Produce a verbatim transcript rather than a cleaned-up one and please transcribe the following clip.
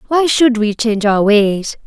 Why should we change our ways?